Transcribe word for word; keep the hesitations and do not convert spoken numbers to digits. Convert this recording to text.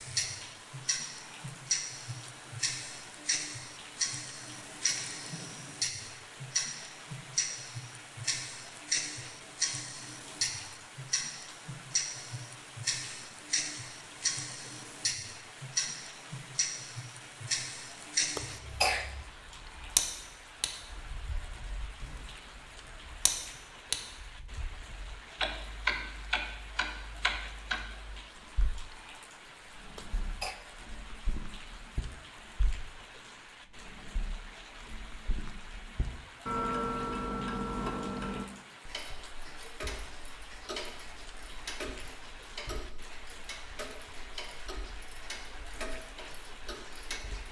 (no speech)